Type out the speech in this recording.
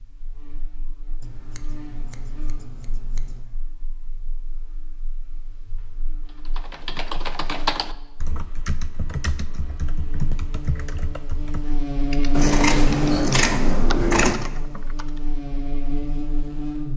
(no speech)